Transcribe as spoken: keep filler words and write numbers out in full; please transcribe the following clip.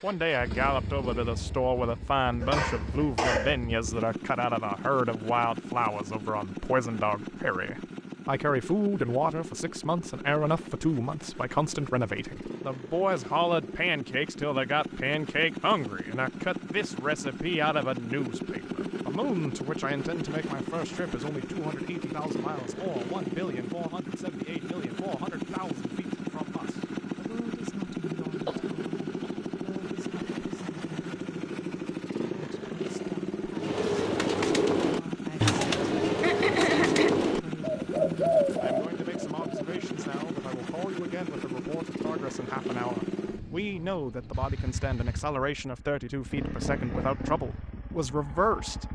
One day I galloped over to the store with a fine bunch of blue verbenias that are cut out of a herd of wild flowers over on Poison Dog Prairie. I carry food and water for six months and air enough for two months by constant renovating. The boys hollered pancakes till they got pancake hungry, and I cut this recipe out of a newspaper. The moon to which I intend to make my first trip is only two hundred eighty thousand miles, or one billion four hundred seventy-eight million four hundred thousand feet from us. The world is not even going to tell. The world is not I'm going to make some observations now, but I will call you again with a report of progress in half an hour. We know that the body can stand an acceleration of thirty-two feet per second without trouble. Was reversed.